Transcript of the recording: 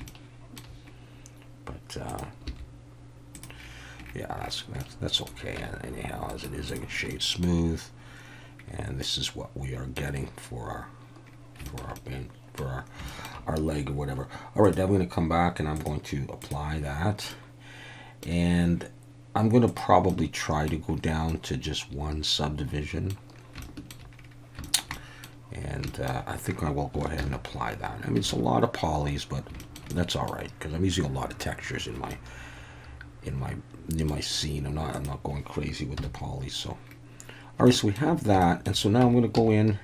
But yeah, that's okay. Anyhow, as it is, I can shade smooth, and this is what we are getting for our leg or whatever. All right, then I'm going to come back and I'm going to apply that, and I'm going to probably try to go down to just one subdivision, and I think I will go ahead and apply that. I mean, it's a lot of polys, but that's all right because I'm using a lot of textures in my scene. I'm not going crazy with the polys. So all right, so we have that, and so now I'm going to go in